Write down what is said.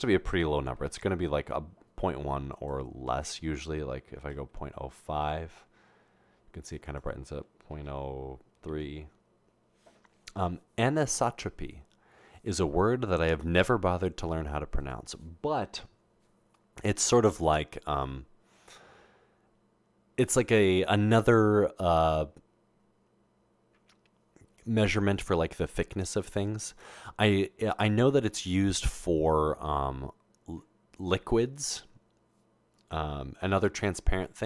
to be a pretty low number. It's going to be like a 0.1 or less usually. Like if I go 0.05, you can see it kind of brightens up 0.03. Anisotropy is a word that I have never bothered to learn how to pronounce, but it's sort of like it's like another measurement for like the thickness of things. I know that it's used for liquids and other transparent things.